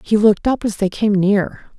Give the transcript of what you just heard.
He looked up as they came near.